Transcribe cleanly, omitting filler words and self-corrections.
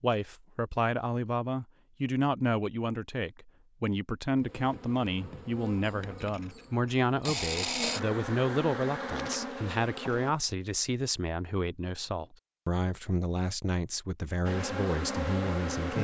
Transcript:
"Wife," replied Ali Baba, "you do not know what you undertake. When you pretend to count the money, you will never have done." Morgiana obeyed, though with no little reluctance, and had a curiosity to see this man who ate no salt. Arrived from the last nights with the various boys to whom one is engaged.